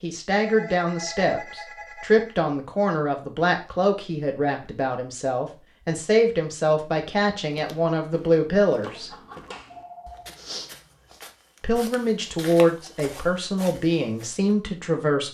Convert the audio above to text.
He staggered down the steps, tripped on the corner of the black cloak he had wrapped about himself, and saved himself by catching at one of the blue pillars. Pilgrimage towards a personal being seemed to traverse